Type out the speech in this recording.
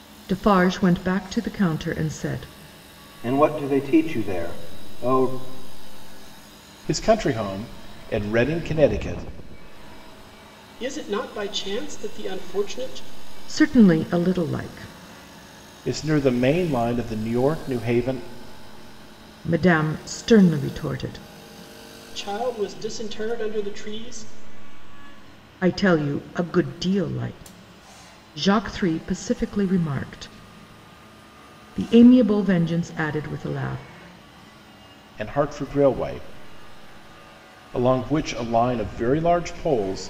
Defarge went back to the counter and said, "And what do they teach you there? Oh..." His country home at Redding, Connecticut. "Is it not by chance that the unfortunate..." "Certainly a little like." "It's near the main line of the New York, New Haven..." Madame sternly retorted, "Child was disinterred under the trees..." "I tell you, a good deal like." Jacques III pacifically remarked. The amiable Vengeance added with a laugh, "And Hartford Railway, along which a line of very large poles